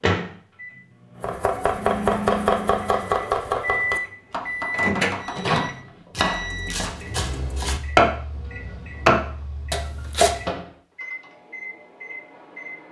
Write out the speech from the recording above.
(no speech)